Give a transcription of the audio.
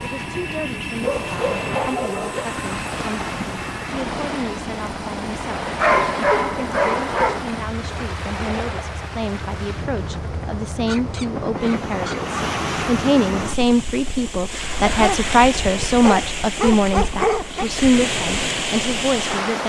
It is too dirty to miss it by Uncle Will expecting to come back. He accordingly set off by himself, and walked into the came down the street when her notice was claimed by the approach of the same 2 open carriages, containing the same 3 people that had surprised her so much a few mornings back. Were soon with them, and his voice was with them.